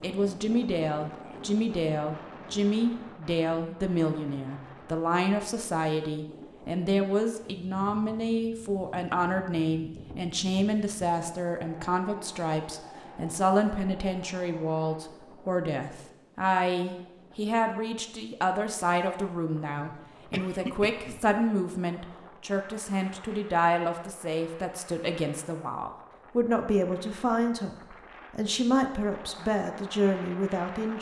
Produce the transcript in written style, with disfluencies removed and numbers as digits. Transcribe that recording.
It was Jimmie Dale, Jimmie Dale, Jimmie Dale the millionaire, the lion of society, and there was ignominy for an honored name, and shame and disaster, and convict stripes, and sullen penitentiary walls, or death. Aye, he had reached the other side of the room now, and with a quick, sudden movement, jerked his hand to the dial of the safe that stood against the wall. Would not be able to find her, and she might perhaps bear the journey without injury.